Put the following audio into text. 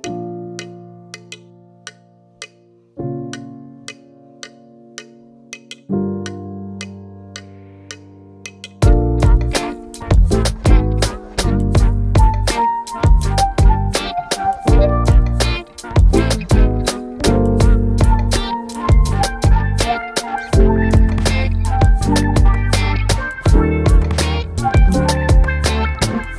(no speech)